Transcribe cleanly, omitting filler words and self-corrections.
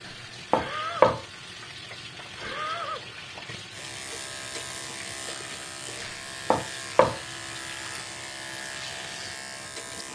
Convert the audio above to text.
(no speech)